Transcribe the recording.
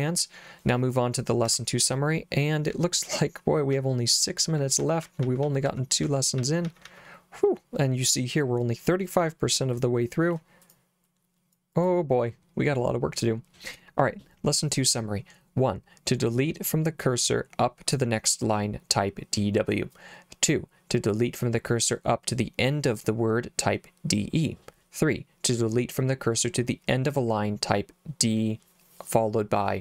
hands. Now move on to the lesson 2 summary, and it looks like, boy, we have only 6 minutes left, and we've only gotten 2 lessons in. Whew. And you see here we're only 35% of the way through. Oh boy, we got a lot of work to do. All right, lesson 2 summary. 1. To delete from the cursor up to the next line, type DW. 2. To delete from the cursor up to the end of the word, type DE. 3. To delete from the cursor to the end of a line, type D followed by